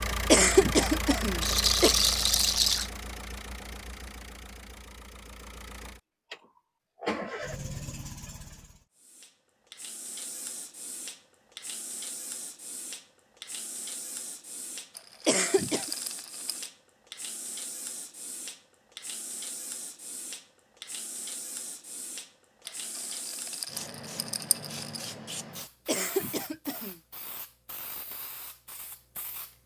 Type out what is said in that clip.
(no speech)